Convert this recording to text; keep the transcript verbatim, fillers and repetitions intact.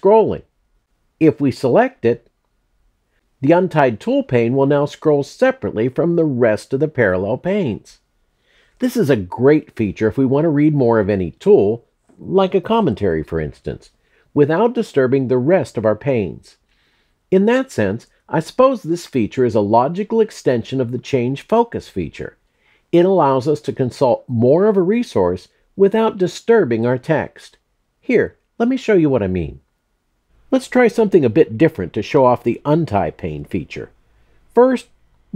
scrolling. If we select it, the untied tool pane will now scroll separately from the rest of the parallel panes. This is a great feature if we want to read more of any tool, like a commentary for instance, without disturbing the rest of our panes. In that sense, I suppose this feature is a logical extension of the Change Focus feature. It allows us to consult more of a resource without disturbing our text. Here, let me show you what I mean. Let's try something a bit different to show off the Untie Pane feature. First,